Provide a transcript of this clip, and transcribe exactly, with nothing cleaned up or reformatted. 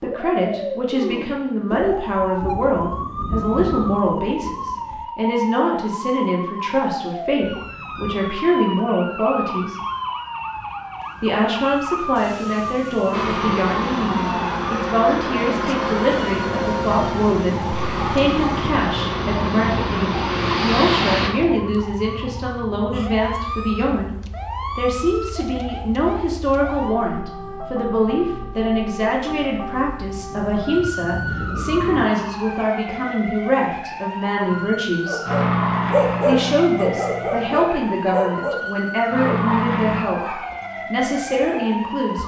The credit, which is becoming the money power of the world, has little moral basis, and is not a synonym for trust or faith, which are purely moral qualities. The ashram supplies them at their door with the yarn they need. Its volunteers take delivery of the cloth woven, paying them cash at the market rate. The ashram merely loses interest on the loan advanced for the yarn. There seems to be no historical warrant for the belief that an exaggerated practice of ahimsa synchronizes with our becoming bereft of manly virtues. They showed this by helping the government whenever it needed their help. Necessarily includes